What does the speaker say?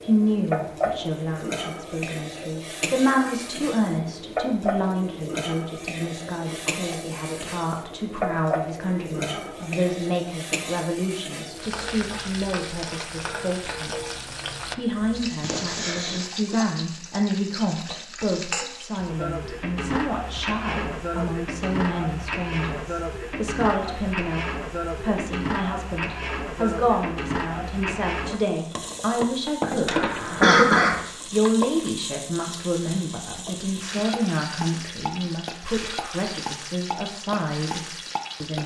He knew that Chauvelin had spoken the truth. The man was too earnest, too blindly devoted to the misguided cause he had at heart, too proud of his countrymen, of those makers of revolutions, to stoop to no purposeless falseness. Behind her sat little Suzanne and the Vicomte, both silent and somewhat shy among so many strangers. The Scarlet Pimpernel, Percy, my husband, has gone, Miss Garrett, himself today. I wish I could, but your ladyship must remember that in serving our country you must put prejudices aside.